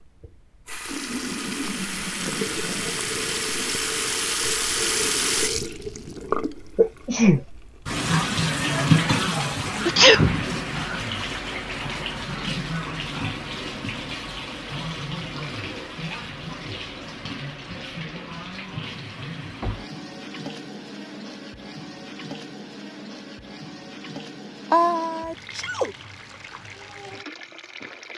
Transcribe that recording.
(no speech)